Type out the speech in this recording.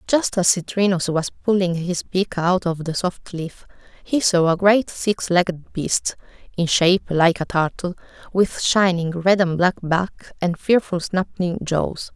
Just as Citrinus was pulling his beak out of the soft leaf, he saw a great 6-legged beast, in shape like a turtle, with shining red and black back and fearful snapping jaws.